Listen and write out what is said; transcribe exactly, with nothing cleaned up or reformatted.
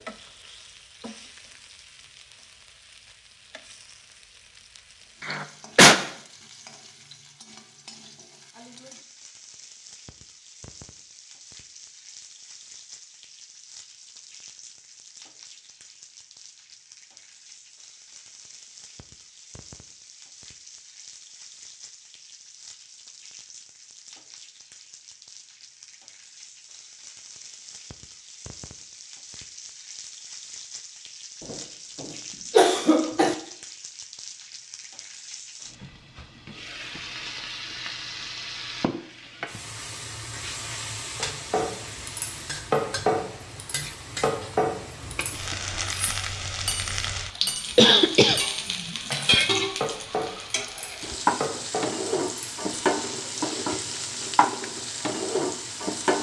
(no speech)